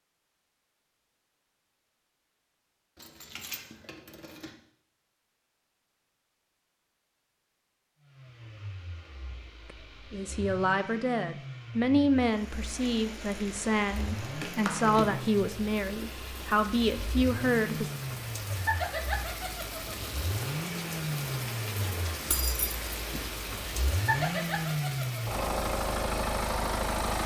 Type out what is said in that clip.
Is he alive or dead? Many men perceived that he sang, and saw that he was merry, howbeit few heard his